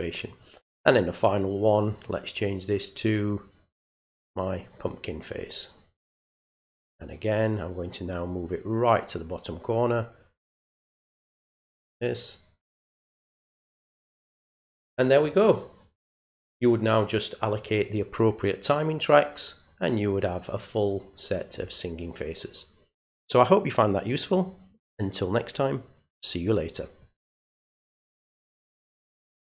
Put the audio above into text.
illustration. And then the final one, let's change this to my pumpkin face. And again, I'm going to now move it right to the bottom corner. This. And there we go. You would now just allocate the appropriate timing tracks and you would have a full set of singing faces. So I hope you found that useful. Until next time, see you later.